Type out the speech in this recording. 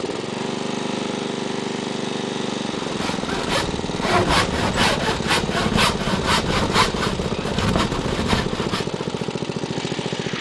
(no speech)